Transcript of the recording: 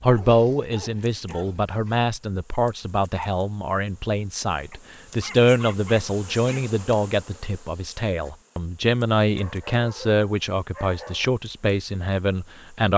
Her bow is invisible, but her mast and the parts about the helm are in plain sight, the stern of the vessel joining the dog at the tip of his tail. From Gemini into Cancer, which occupies the shortest space in heaven, and